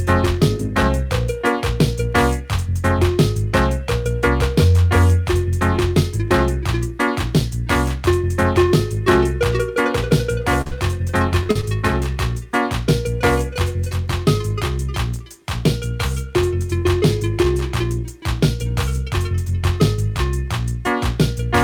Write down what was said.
(no speech)